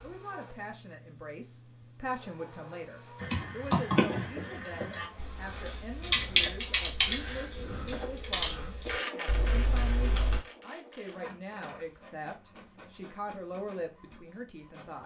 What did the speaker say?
It was not a passionate embrace. Passion would come later. It was as though even then, after endless years of beatless, sleepless longing, I had stay right now, except she caught her lower lip between her teeth and thought.